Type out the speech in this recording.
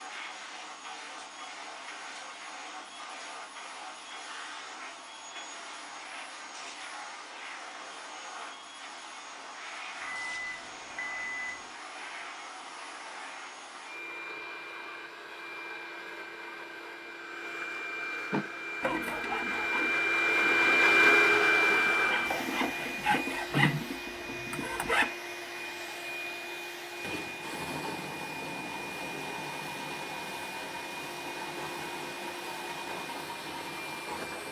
(no speech)